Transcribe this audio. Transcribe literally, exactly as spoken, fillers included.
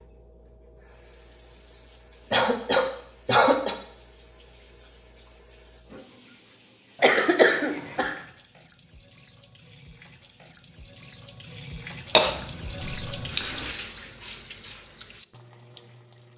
(no speech)